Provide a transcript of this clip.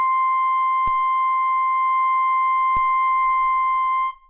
(no speech)